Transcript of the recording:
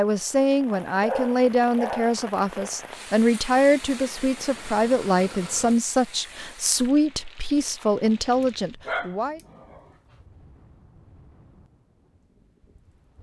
I was saying when I can lay down the cares of office and retire to the sweets of private life in some such sweet, peaceful, intelligent, why...